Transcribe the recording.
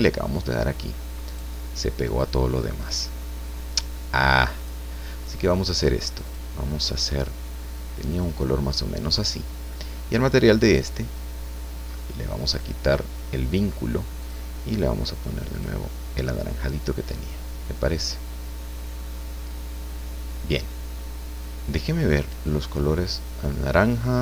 le acabamos de dar aquí. Se pegó a todo lo demás. Así que vamos a hacer esto. Vamos a hacer, tenía un color más o menos así. Y el material de este, le vamos a quitar el vínculo y le vamos a poner de nuevo el anaranjadito que tenía. ¿Me parece? Bien. Déjeme ver los colores naranja.